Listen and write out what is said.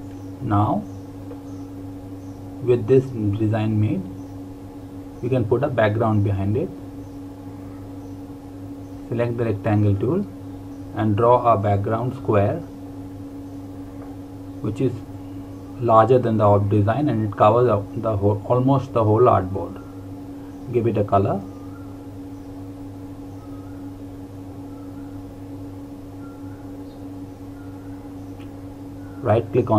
Now with this design made, we can put a background behind it. Select the rectangle tool and draw a background square which is larger than the design, and it covers almost the whole artboard. Give it a color. Right click on